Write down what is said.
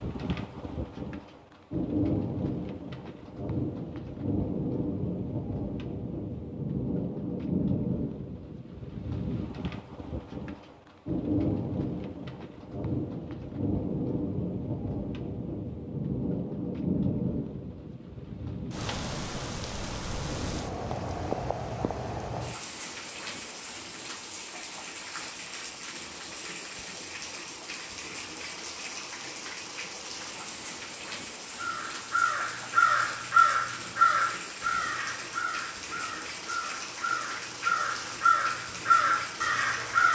(no speech)